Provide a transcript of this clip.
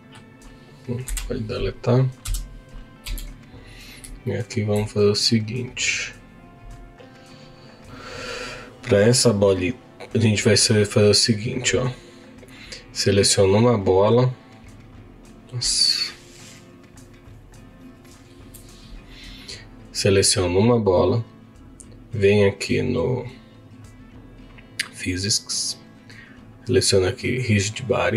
O pai dela tá. E aqui vamos fazer o seguinte. Para essa bolinha, a gente vai fazer o seguinte, ó. Seleciona uma bola. Nossa. Seleciona uma bola. Vem aqui no Physics. Seleciona aqui Rigid Body.